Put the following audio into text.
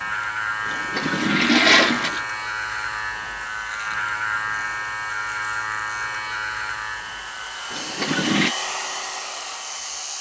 (no speech)